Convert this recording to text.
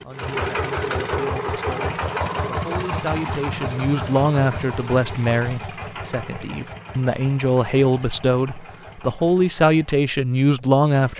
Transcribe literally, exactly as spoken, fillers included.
Unbelievably fulfilled the story. The holy salutation used long after to bless Mary, second Eve, the angel hail bestowed. The holy salutation used long after